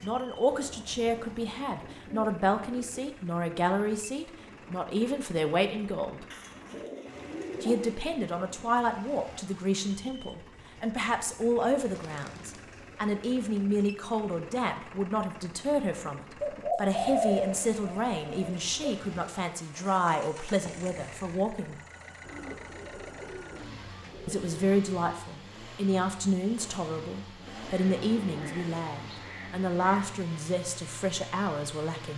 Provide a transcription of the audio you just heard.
Not an orchestra chair could be had, not a balcony seat, nor a gallery seat, not even for their weight in gold. He had depended on a twilight walk to the Grecian temple, and perhaps all over the grounds, and an evening merely cold or damp would not have deterred her from it, but a heavy and settled rain even she could not fancy dry or pleasant weather for walking. As it was very delightful, in the afternoons tolerable, but in the evenings we lagged, and the laughter and zest of fresher hours were lacking.